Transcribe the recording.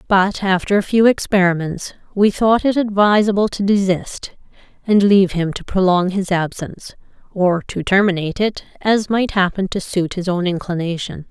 But after a few experiments, we thought it advisable to desist, and leave him to prolong his absence, or to terminate it, as might happen to suit his own inclination.